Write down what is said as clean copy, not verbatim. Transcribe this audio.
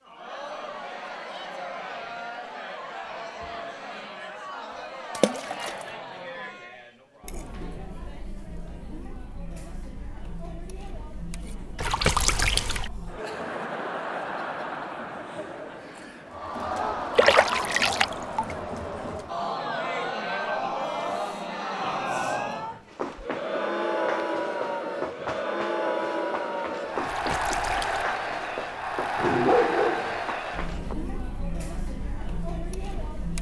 (no speech)